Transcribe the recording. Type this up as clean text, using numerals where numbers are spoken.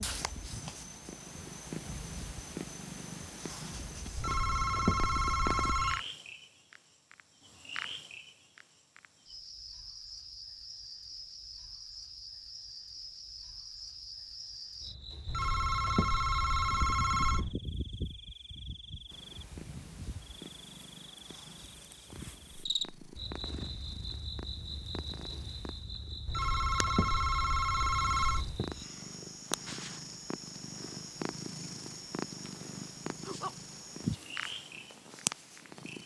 (no speech)